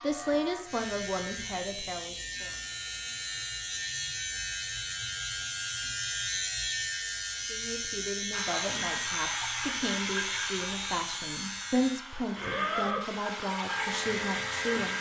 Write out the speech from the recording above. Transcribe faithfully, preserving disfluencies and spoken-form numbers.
This latest Wonder Woman saga tells story. Being repeated in the velvet nightcap became the extreme of fashion. Prince Princess don't provide brides because she's not true.